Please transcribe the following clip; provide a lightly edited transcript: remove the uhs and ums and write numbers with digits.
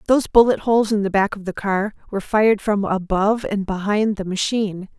Those bullet holes in the back of the car were fired from above and behind the machine.